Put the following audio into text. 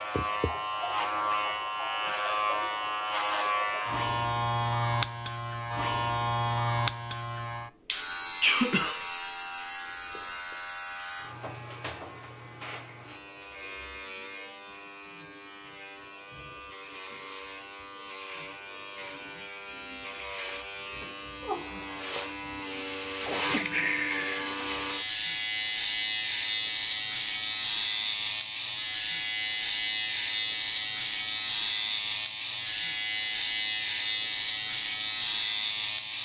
(no speech)